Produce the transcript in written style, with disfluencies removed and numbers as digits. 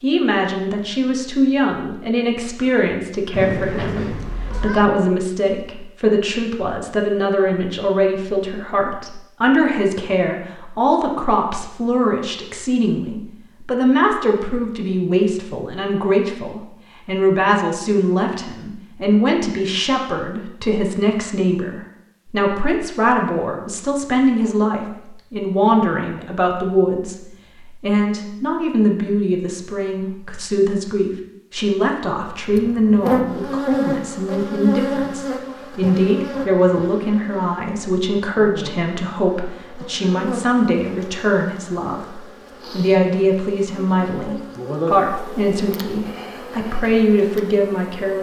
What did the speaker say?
He imagined that she was too young and inexperienced to care for him, but that was a mistake, for the truth was that another image already filled her heart. Under his care, all the crops flourished exceedingly, but the master proved to be wasteful and ungrateful, and Rubezahl soon left him and went to be shepherd to his next neighbor. Now Prince Ratibor was still spending his life in wandering about the woods, and not even the beauty of the spring could soothe his grief. She left off treating the gnome with coldness and indifference. Indeed, there was a look in her eyes which encouraged him to hope that she might someday return his love. And the idea pleased him mightily. "Hark," answered he, "I pray you to forgive my carelessness.